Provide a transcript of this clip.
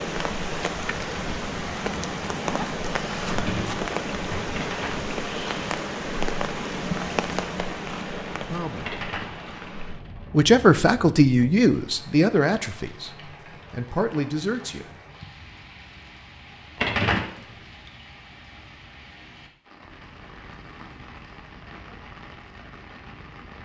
Whichever faculty you use, the other atrophies and partly deserts you.